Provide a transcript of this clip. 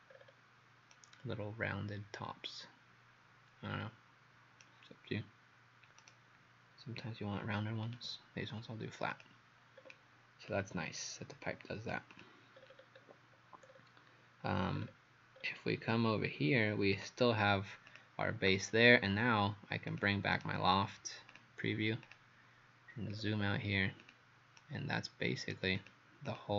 little rounded tops. I don't know. It's up to you. Sometimes you want rounded ones. These ones I'll do flat. So that's nice that the pipe does that. If we come over here, we still have our base there, and now I can bring back my loft preview and zoom out here, and that's basically the whole